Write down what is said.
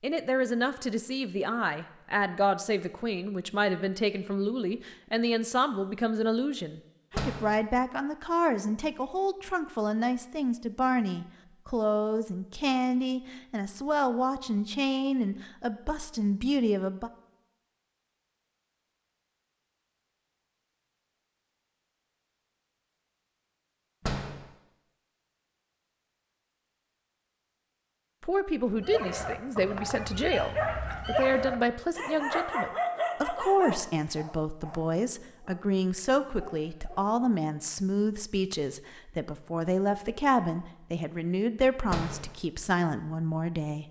In it there is enough to deceive the eye. Add God Save the Queen, which might have been taken from Lully, and the ensemble becomes an illusion. I could ride back on the cars and take a whole trunkful of nice things to Barney. Clothes and candy and a swell watch and chain and a bustin' beauty of a Poor people who did these things, they would be sent to jail. But they are done by pleasant young gentlemen. Of course, answered both the boys, agreeing so quickly to all the man's smooth speeches that before they left the cabin they had renewed their promise to keep silent one more day.